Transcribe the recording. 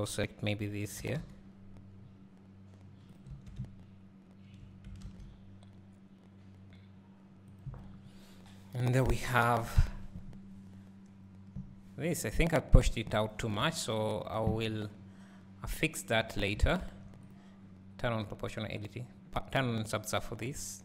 select maybe this here. And then we have this. I think I pushed it out too much, so I will fix that later. Turn on proportional editing, turn on subsurf for this.